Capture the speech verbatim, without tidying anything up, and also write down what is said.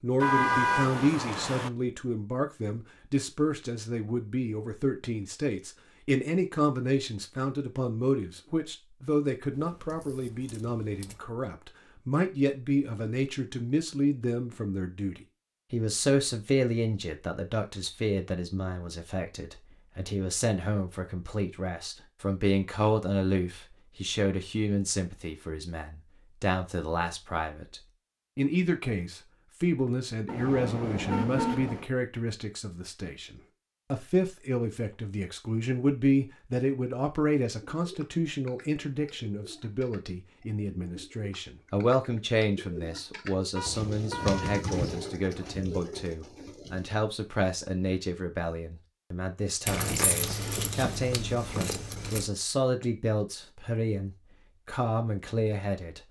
nor would it be found easy suddenly to embark them, dispersed as they would be over thirteen states, in any combinations founded upon motives which, though they could not properly be denominated corrupt, might yet be of a nature to mislead them from their duty. He was so severely injured that the doctors feared that his mind was affected, and he was sent home for a complete rest. From being cold and aloof, he showed a human sympathy for his men, down to the last private. In either case, feebleness and irresolution must be the characteristics of the station. A fifth ill effect of the exclusion would be that it would operate as a constitutional interdiction of stability in the administration. A welcome change from this was a summons from headquarters to go to Timbuktu and help suppress a native rebellion. At this time of days, Captain Joffre was a solidly built Parian, calm and clear-headed,